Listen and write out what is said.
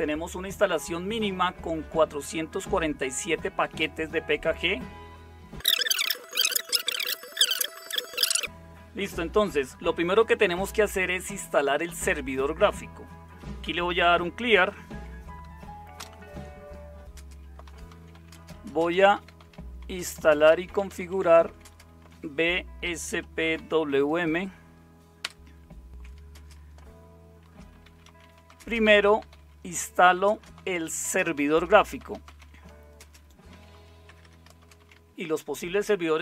Tenemos una instalación mínima con 447 paquetes de PKG. Listo, entonces lo primero que tenemos que hacer es instalar el servidor gráfico. Aquí le voy a dar un clear. Voy a instalar y configurar BSPWM. Primero instalo el servidor gráfico y los posibles servidores